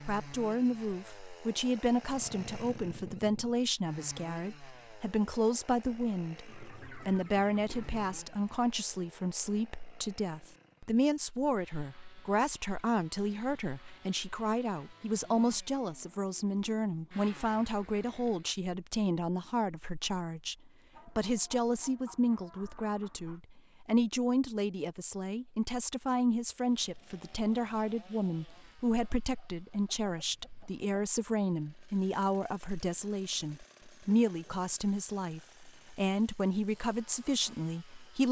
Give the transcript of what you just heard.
trapdoor in the roof, which he had been accustomed to open for the ventilation of his garret, had been closed by the wind, and the baronet had passed unconsciously from sleep to death. The man swore at her, grasped her arm till he hurt her, and she cried out. He was almost jealous of Rosamond Jernam when he found how great a hold she had obtained on the heart of her charge; but his jealousy was mingled with gratitude, and he joined Lady Eversleigh in testifying his friendship for the tender-hearted woman who had protected and cherished the heiress of Raynham in the hour of her desolation, nearly cost him his life, and when he recovered sufficiently, he